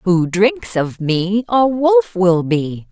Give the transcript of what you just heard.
Who drinks of me, a wolf will be.